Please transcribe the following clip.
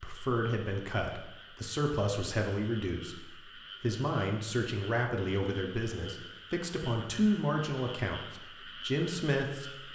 preferred had been cut. The surplus was heavily reduced. His mind, searching rapidly over their business, fixed upon two marginal accounts, Jim Smith's